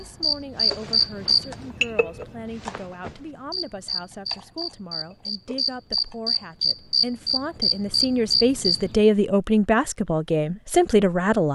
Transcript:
This morning I overheard certain girls planning to go out to the omnibus house after school tomorrow and dig up the poor Hatchet and flaunt it in the seniors' faces the day of the opening basketball game, simply to rattle us.